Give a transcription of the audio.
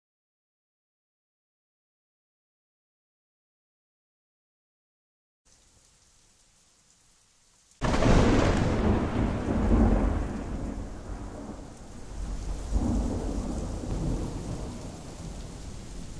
(no speech)